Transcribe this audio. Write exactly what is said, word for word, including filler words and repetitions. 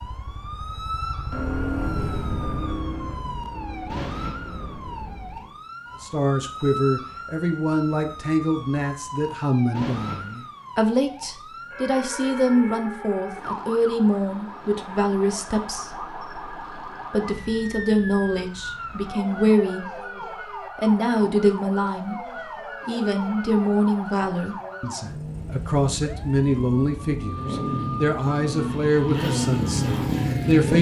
Stars quiver, every one like tangled gnats that hum and die. Of late did I see them run forth at early morn with valorous steps, but the feet of their knowledge became weary, and now do they malign even their morning valor. Across it many lonely figures, their eyes aflare with the sunset, their faces